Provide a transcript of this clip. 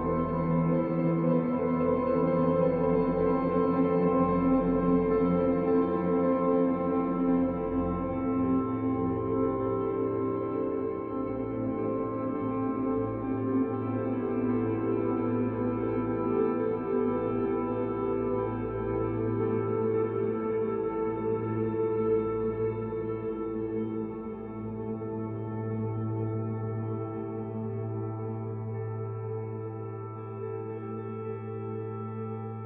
(no speech)